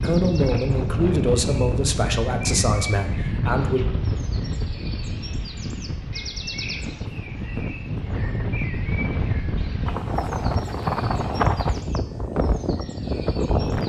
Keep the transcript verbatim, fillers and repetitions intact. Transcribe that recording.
Colonel Norman included us among the special exercise men, and we...